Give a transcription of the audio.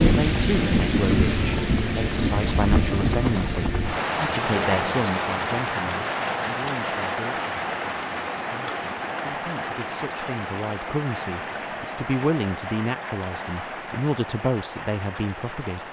They, too, were rich, exercised financial ascendancy, educate their sons like gentlemen, and arrange their daughters to be part of society. To attempt to give such things a wide currency was to be willing to denaturalize them in order to boast that they had been propagated.